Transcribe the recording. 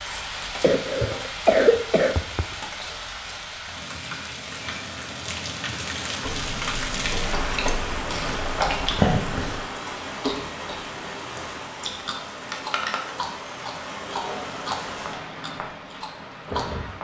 (no speech)